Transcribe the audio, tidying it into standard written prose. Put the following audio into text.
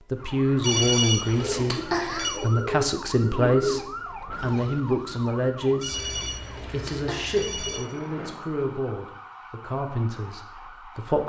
The pews are worn and greasy, and the cassocks in place, and the hymn books on the ledges. It is a ship with all its crew aboard, the carpenters, the fox